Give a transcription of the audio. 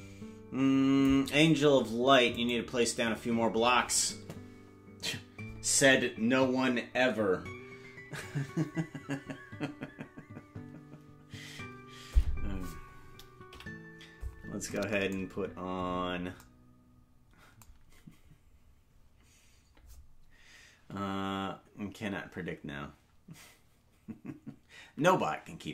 Angel of Light, you need to place down a few more blocks. Said no one ever. Let's go ahead and put on cannot predict now. No bot can keep